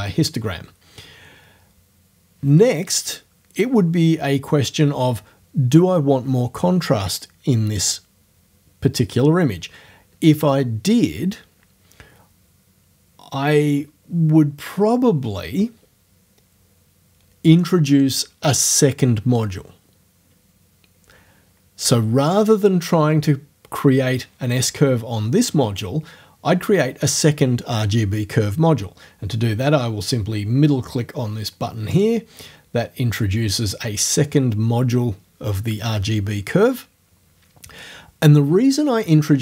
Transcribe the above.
histogram. Next, it would be a question of, do I want more contrast in this particular image? If I did, I would probably introduce a second module. So rather than trying to create an S-curve on this module, I'd create a second RGB curve module. And to do that, I will simply middle click on this button here. That introduces a second module of the RGB curve. And the reason I introduce